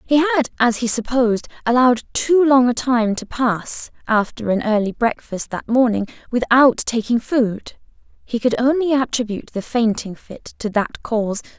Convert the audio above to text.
He had, as he supposed, allowed too long a time to pass after an early breakfast that morning without taking food. He could only attribute the fainting fit to that cause,